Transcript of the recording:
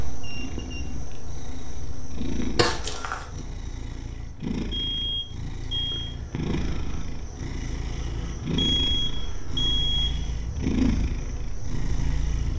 (no speech)